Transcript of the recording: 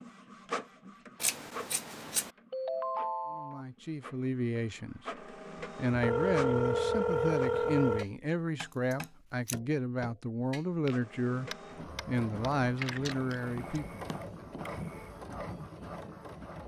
One of my chief alleviations, and I read with a sympathetic envy every scrap I could get about the world of literature and the lives of literary people.